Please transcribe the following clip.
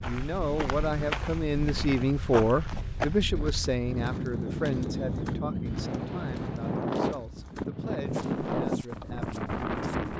You know what I have come in this evening for? The bishop was saying after the friends had been talking some time about the results of the pledge in Nazareth Avenue.